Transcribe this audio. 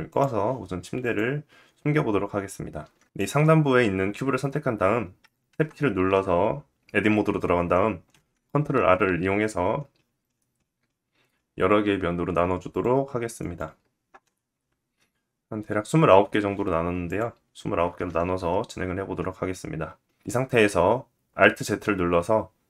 꺼서 우선 침대를 숨겨보도록 하겠습니다. 이 상단부에 있는 큐브를 선택한 다음 탭키를 눌러서 에딧 모드로 들어간 다음 컨트롤 R을 이용해서 여러 개의 면으로 나눠주도록 하겠습니다. 한 대략 29개 정도로 나눴는데요. 29개로 나눠서 진행을 해보도록 하겠습니다. 이 상태에서 Alt Z를 눌러서